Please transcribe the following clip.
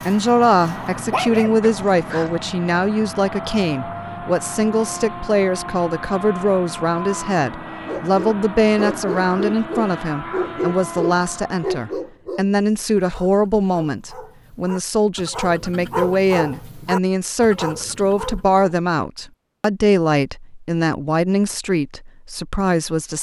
Enjolras, executing with his rifle, which he now used like a cane, what single-stick players call the covered rose round his head, leveled the bayonets around and in front of him, and was the last to enter. And then ensued a horrible moment, when the soldiers tried to make their way in, and the insurgents strove to bar them out. At daylight, in that widening street, surprise was